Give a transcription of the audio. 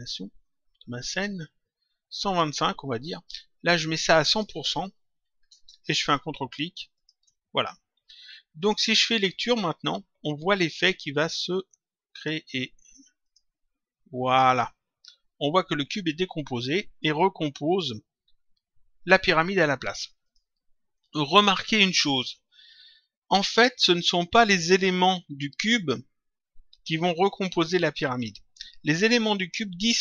de ma scène. 125 on va dire. Là je mets ça à 100% et je fais un contrôle-clic. Voilà. Donc si je fais lecture maintenant, on voit l'effet qui va se créer. Voilà. On voit que le cube est décomposé et recompose la pyramide à la place. Remarquez une chose. En fait, ce ne sont pas les éléments du cube qui vont recomposer la pyramide. Les éléments du cube disparaissent